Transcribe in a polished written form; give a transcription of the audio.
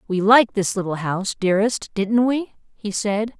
"We liked this little house, dearest, didn't we?" he said.